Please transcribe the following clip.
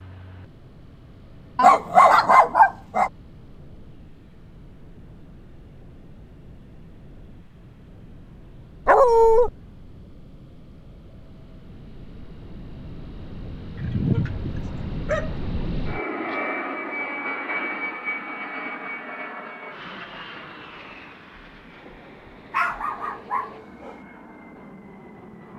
(no speech)